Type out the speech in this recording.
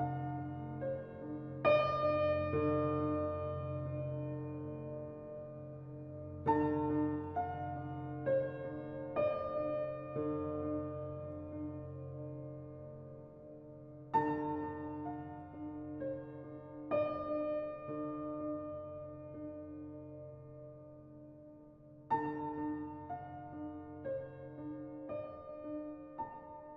(no speech)